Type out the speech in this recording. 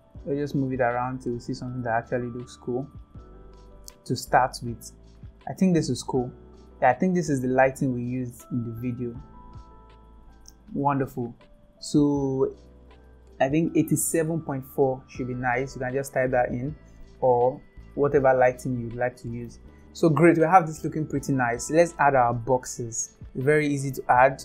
We'll just move it around till we see something that actually looks cool. To start with, I think this is cool. Yeah, I think this is the lighting we used in the video. Wonderful. So I think 87.4 should be nice. You can just type that in, or whatever lighting you'd like to use. So great, we have this looking pretty nice. Let's add our boxes. Very easy to add.